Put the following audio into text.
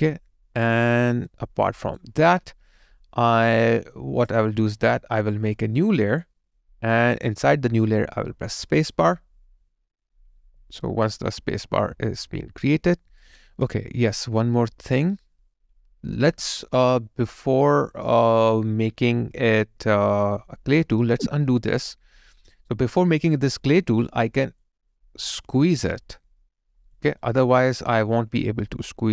Okay, and apart from that, what I will do is that I will make a new layer, and inside the new layer I will press spacebar. So once the spacebar is being created, okay, yes, one more thing. Let's before making it a clay tool, let's undo this. So before making this clay tool, I can squeeze it. Okay, otherwise I won't be able to squeeze